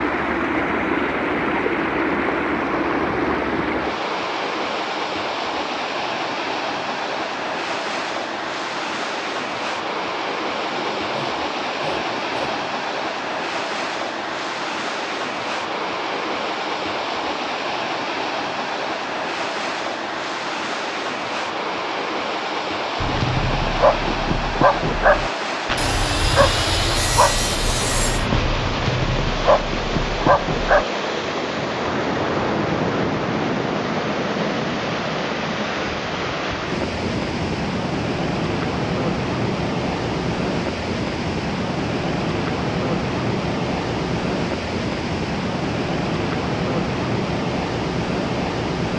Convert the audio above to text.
(no speech)